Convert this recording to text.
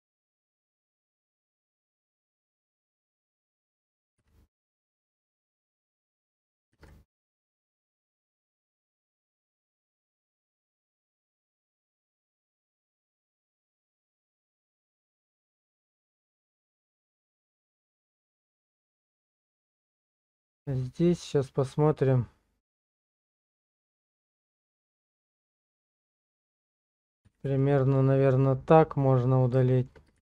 Здесь сейчас посмотрим. Примерно, наверное, так можно удалить.